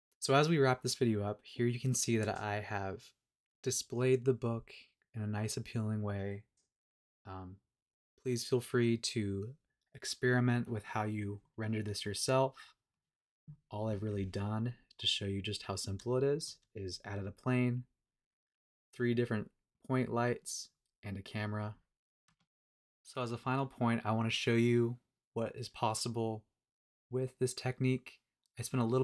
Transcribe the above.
So as we wrap this video up, here you can see that I have displayed the book in a nice, appealing way. Please feel free to experiment with how you render this yourself. All I've really done to show you just how simple it is added a plane, 3 different point lights, and a camera. So as a final point, I want to show you what is possible with this technique. I spent a little